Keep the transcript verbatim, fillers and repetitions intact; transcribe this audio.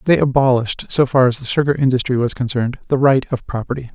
They abolished, so far as the sugar industry was concerned, the right of property.